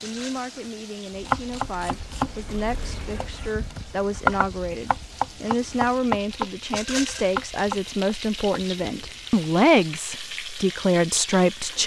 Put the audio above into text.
The Newmarket meeting in 1805 was the next fixture that was inaugurated, and this now remains with the Champion Stakes as its most important event. Legs, declared Striped